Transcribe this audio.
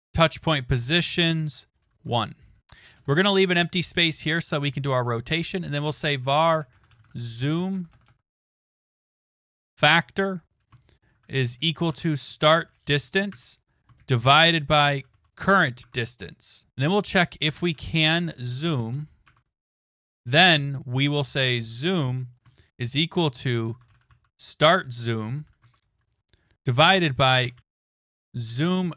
touch point positions 1. We're going to leave an empty space here so we can do our rotation, and then we'll say var zoom factor is equal to start distance divided by current distance. And then we'll check if we can zoom. Then we will say zoom is equal to start zoom divided by zoom